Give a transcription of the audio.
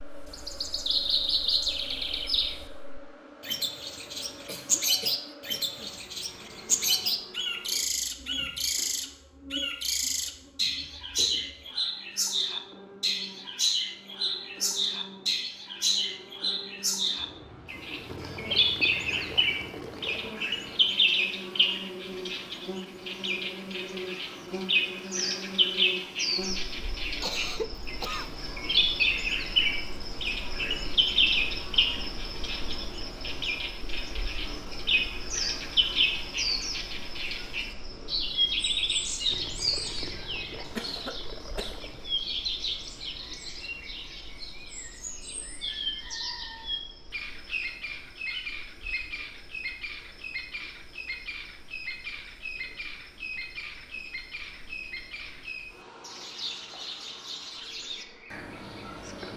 (no speech)